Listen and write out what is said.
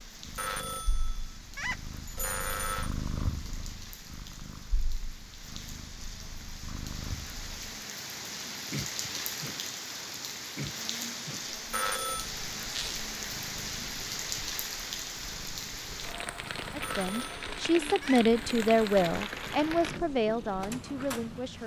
She submitted to their will and was prevailed on to relinquish her